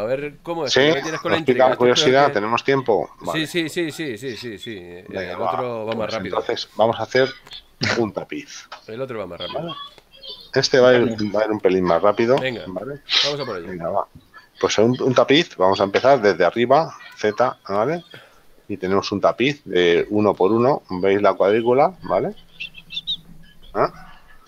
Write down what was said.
A ver cómo es. ¿Sí? ¿Tienes con la intriga? Curiosidad, que... tenemos tiempo. Vale. Sí. Venga, el otro va más rápido. Entonces vamos a hacer un tapiz. El otro va más rápido. ¿Vale? Este va a ir un pelín más rápido. Venga, ¿vale? Vamos a por ello. Venga, va. Pues un tapiz, vamos a empezar desde arriba, Z, ¿vale? Y tenemos un tapiz de 1 por 1, veis la cuadrícula, ¿vale? ¿Ah?